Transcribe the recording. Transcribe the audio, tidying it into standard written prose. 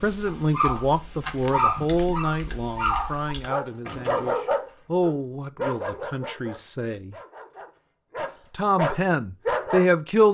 President Lincoln walked the floor the whole night long, crying out in his anguish, "Oh, what will the country say? Tom Penn, they have killed